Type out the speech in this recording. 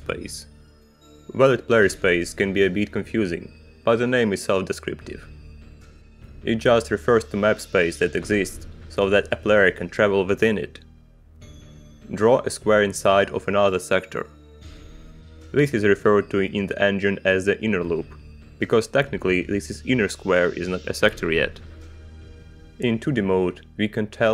space. Valid player space can be a bit confusing, but the name is self-descriptive. It just refers to map space that exists, so that a player can travel within it. Draw a square inside of another sector. This is referred to in the engine as the inner loop, because technically this inner square is not a sector yet. In 2D mode, we can tell